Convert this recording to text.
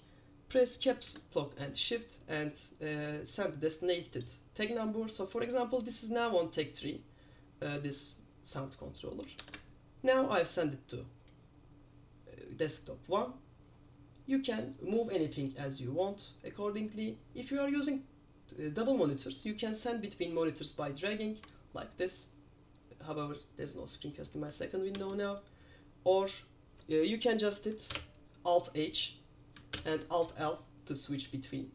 Press caps lock and shift and send the designated tag number. So for example, this is now on tag 3, this sound controller. Now I've sent it to desktop 1. You can move anything as you want accordingly. If you are using double monitors, you can send between monitors by dragging like this. However, there's no screencast in my second window now. Or you can just hit Alt H and Alt L to switch between